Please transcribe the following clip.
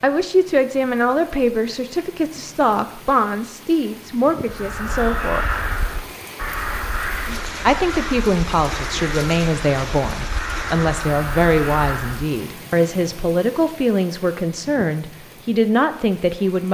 I wish you to examine all their papers, certificates of stock, bonds, deeds, mortgages, and so forth. I think the people in politics should remain as they are born, unless they are very wise indeed. As his political feelings were concerned, he did not think that he would